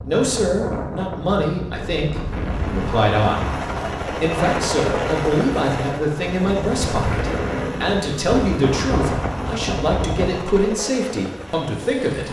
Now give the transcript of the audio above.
No, sir, not money, I think, replied I. In fact, sir, I believe I have the thing in my breast pocket. And to tell you the truth, I should like to get it put in safety. Come to think of it,